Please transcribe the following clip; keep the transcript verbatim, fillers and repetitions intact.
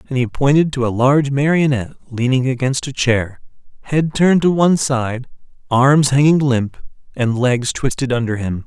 and he pointed to a large marionette leaning against a chair, head turned to one side, arms hanging limp, and legs twisted under him.